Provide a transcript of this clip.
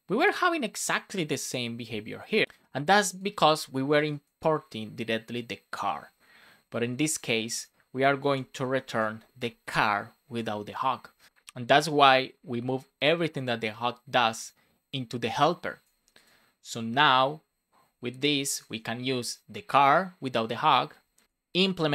we were having exactly the same behavior here. And that's because we were importing directly the car. But in this case, we are going to return the car without the hug. And that's why we move everything that the hug does into the helper. So now, with this, we can use the car without the hug, implement